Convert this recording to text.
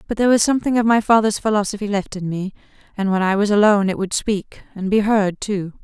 But there was something of my father's philosophy left in me, and when I was alone it would speak, and be heard too.